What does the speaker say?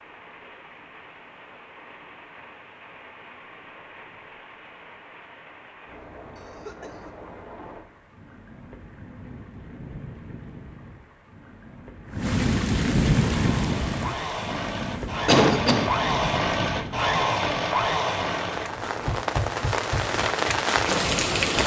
(no speech)